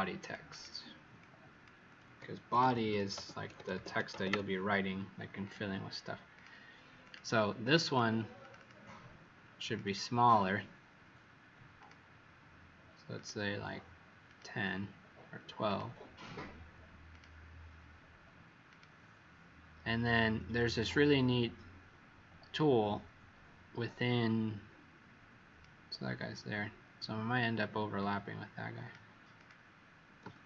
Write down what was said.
body text, because body is like the text that you'll be writing, like and filling with stuff. So this one should be smaller. So let's say like 10 or 12. And then there's this really neat tool within, so that guy's there, so I might end up overlapping with that guy.